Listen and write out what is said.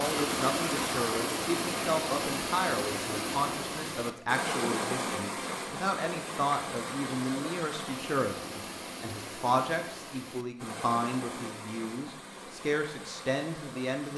all with nothing deterred, gives itself up entirely to the consciousness of its actual existence, without any thought of even the merest futurity, and his projects, equally confined with his views, scarce extend to the end of